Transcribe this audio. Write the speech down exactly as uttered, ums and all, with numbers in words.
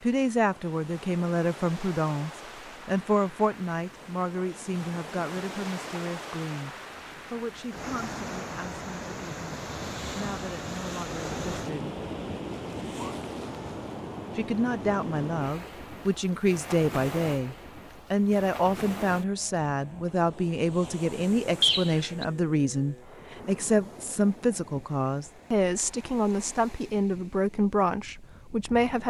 Two days afterward there came a letter from Prudence, and for a fortnight Marguerite seemed to have got rid of her mysterious gloom, for which she constantly asked me forgiveness, now that it no longer existed. She could not doubt my love, which increased day by day, and yet I often found her sad without being able to get any explanation of the reason, except some physical cause. Hairs sticking on the stumpy end of a broken branch, which may have had